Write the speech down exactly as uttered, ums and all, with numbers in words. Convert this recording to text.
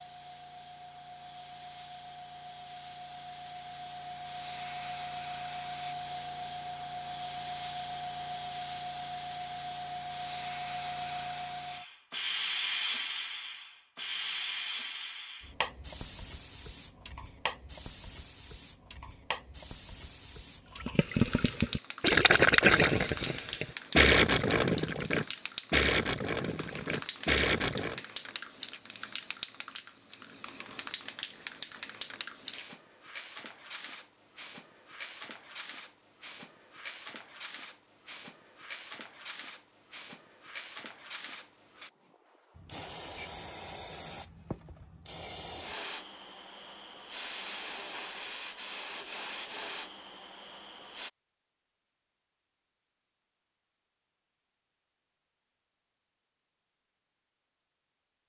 (no speech)